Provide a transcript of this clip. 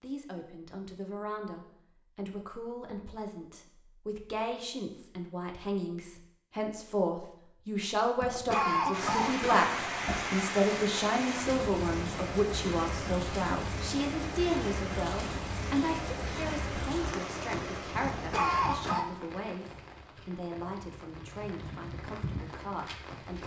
These opened on to the verandah, and were cool and pleasant, with gay chintz and white hangings. "Henceforth you shall wear stockings of sooty black instead of the shining silver ones of which you are so proud." "She is a dear little girl, and I think there is plenty of strength of character in her shy little ways." And they alighted from the train to find a comfortable cart and